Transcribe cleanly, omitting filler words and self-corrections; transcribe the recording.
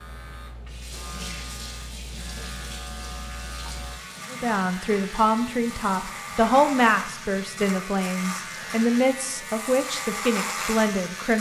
Down through the palm tree top, the whole mass burst into flames, in the midst of which the phoenix blended crimson